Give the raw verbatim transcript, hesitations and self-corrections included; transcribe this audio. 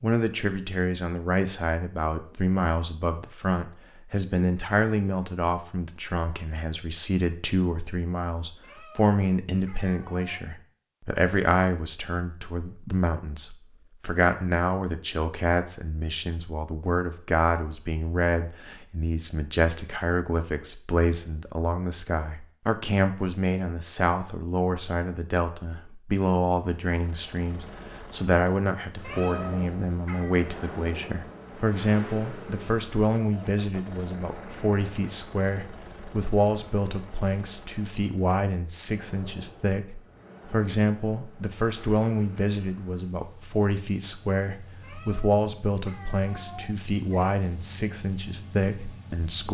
One of the tributaries on the right side, about three miles above the front, has been entirely melted off from the trunk and has receded two or three miles, forming an independent glacier. But every eye was turned toward the mountains. Forgotten now were the Chilcats and missions, while the word of God was being read in these majestic hieroglyphics blazoned along the sky. Our camp was made on the south or lower side of the delta, below all the draining streams, so that I would not have to ford any of them on my way to the glacier. For example, the first dwelling we visited was about forty feet square, with walls built of planks two feet wide and six inches thick. For example, the first dwelling we visited was about forty feet square, with walls built of planks two feet wide and six inches thick, and school